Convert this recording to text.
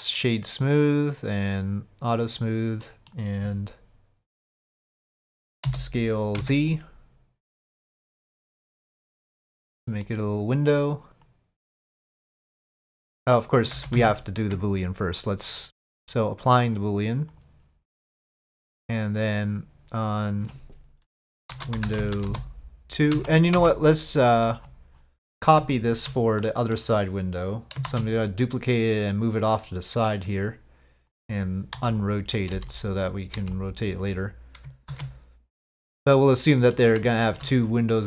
shade smooth and auto smooth and scale Z. Make it a little window. Oh, of course, we have to do the Boolean first. So applying the Boolean, and then on window 2, and you know what? Let's copy this for the other side window. So I'm gonna duplicate it and move it off to the side here, and unrotate it so that we can rotate it later. But we'll assume that they're gonna have 2 windows